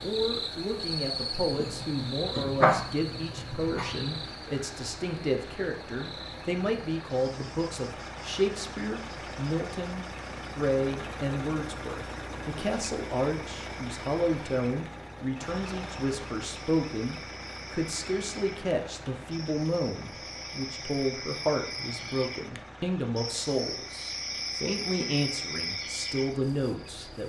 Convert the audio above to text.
or looking at the poets who more or less give each portion its distinctive character, they might be called the books of Shakespeare, Milton, Gray, and Wordsworth. The castle arch, whose hollow tone returns each whisper spoken, could scarcely catch the feeble moan which told her heart was broken. Kingdom of souls, faintly answering still the notes that